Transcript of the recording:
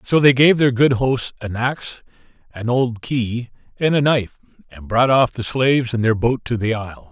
So they gave their good hosts an axe, an old key, and a knife, and brought off the slaves in their boat to the isle.